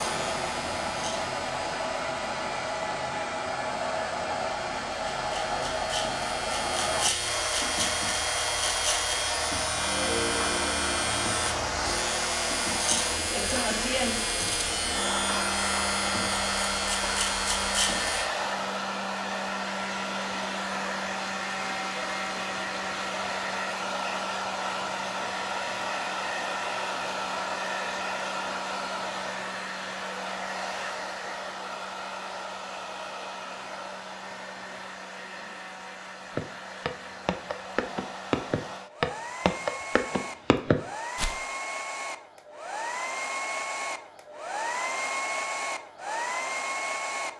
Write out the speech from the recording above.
(no speech)